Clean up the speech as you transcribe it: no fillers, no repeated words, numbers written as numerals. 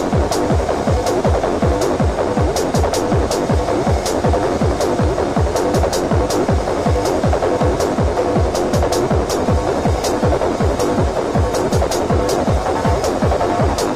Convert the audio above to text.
(no speech)